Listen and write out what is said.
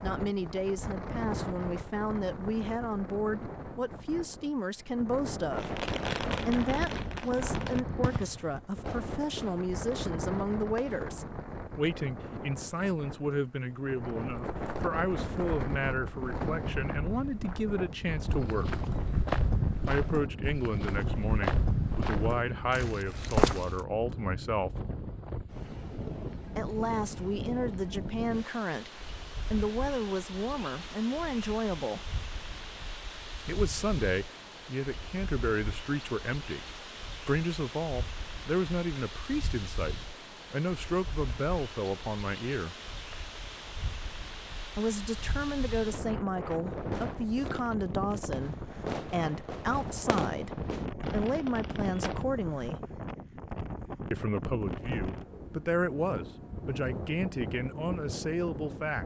Not many days had passed when we found that we had on board what few steamers can boast of, and that was an orchestra of professional musicians among the waiters. Waiting in silence would have been agreeable enough, for I was full of matter for reflection and wanted to give it a chance to work. I approached England the next morning, with a wide highway of salt water all to myself. At last we entered the Japan Current, and the weather was warmer and more enjoyable. It was Sunday, yet at Canterbury the streets were empty. Strangest of all, there was not even a priest in sight, and no stroke of a bell fell upon my ear. I was determined to go to St. Michael, up the Yukon to Dawson, and outside, and laid my plans accordingly. From the public view, but there it was, a gigantic and unassailable fact.